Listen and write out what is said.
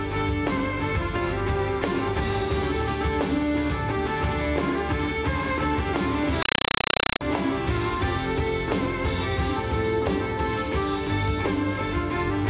(no speech)